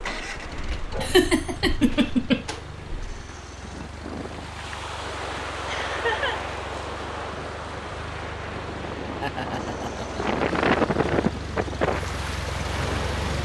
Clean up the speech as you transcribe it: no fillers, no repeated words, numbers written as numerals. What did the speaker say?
(no speech)